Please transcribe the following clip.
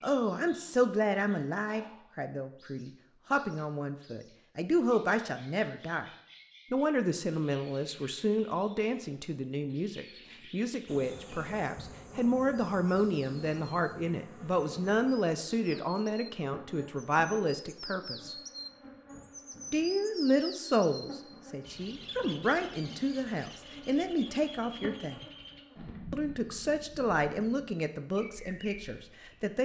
Oh, I'm so glad I'm alive, cried little Prudy, hopping on one foot. I do hope I shall never die. No wonder the sentimentalists were soon all dancing to the new music which, perhaps, had more of the harmonium than the harp in it, but was none the less suited on that account to its revivalistic purpose. Dear little souls, said she, come right into the house, and let me take off your things. The children took such delight in looking at the books and pictures that they